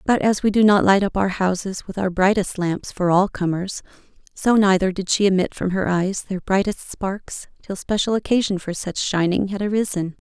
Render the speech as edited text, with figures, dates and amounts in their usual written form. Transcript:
But as we do not light up our houses with our brightest lamps for all comers, so neither did she emit from her eyes their brightest sparks, till special occasion for such shining had arisen.